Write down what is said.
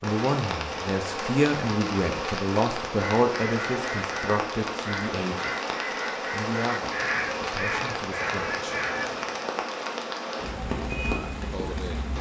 On the one hand, there's fear and regret for the loss of the whole edifice constructed through the ages. On the other, a passion for the supernatural. All of it.